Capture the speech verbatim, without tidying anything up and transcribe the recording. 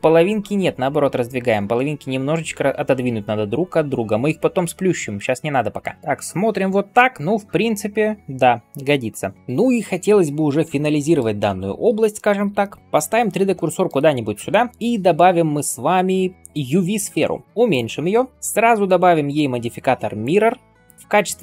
половинки нет, наоборот раздвигаем. Половинки немножечко отодвинуть надо друг от друга. Мы их потом сплющим, сейчас не надо пока. Так, смотрим вот так. Ну, в принципе, да, годится. Ну и хотелось бы уже финализировать данную область, скажем так. Поставим три дэ курсор куда-нибудь сюда и добавим мы с вами ю ви-сферу. Уменьшим ее. Сразу добавим ей модификатор Mirror. В качестве